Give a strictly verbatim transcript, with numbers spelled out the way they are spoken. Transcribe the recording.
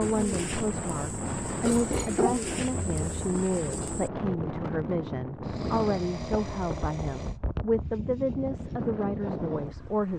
London postmark, and was addressed in a hand she knew that came into her vision, already so held by him, with the vividness of the writer's voice or his